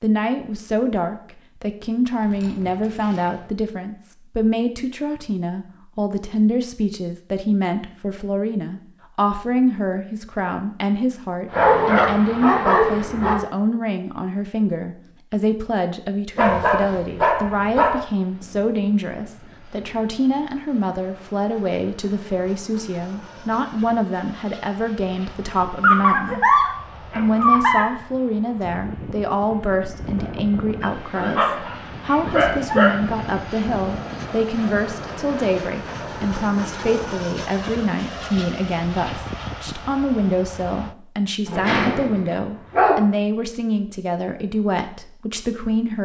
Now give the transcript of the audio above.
The night was so dark that King Charming never found out the difference, but made to Troutina all the tender speeches that he meant for Florina, offering her his crown and his heart, and ending by placing his own ring on her finger as a pledge of eternal fidelity. The riot became so dangerous that Troutina and her mother fled away to the fairy Soussio. Not one of them had ever gained the top of the mountain, and when they saw Florina there, they all burst into angry outcries. How has this woman got up the hill? They conversed till daybreak, and promised faithfully every night to meet again thus. On the window sill, and she sat at the window, and they were singing together a duet which the queen heard